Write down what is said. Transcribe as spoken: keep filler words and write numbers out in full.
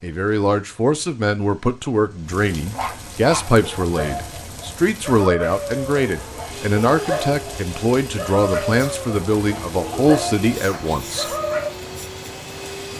A very large force of men were put to work draining, gas pipes were laid, streets were laid out and graded, and an architect employed to draw the plans for the building of a whole city at once.